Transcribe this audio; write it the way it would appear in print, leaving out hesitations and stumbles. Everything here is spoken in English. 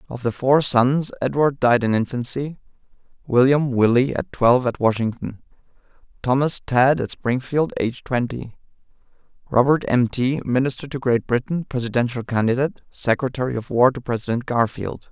Of the 4 sons, Edward died in infancy, William Willie at 12 at Washington, Thomas Tad at Springfield, age 20, Robert M.T., Minister to Great Britain, presidential candidate, Secretary of War to President Garfield.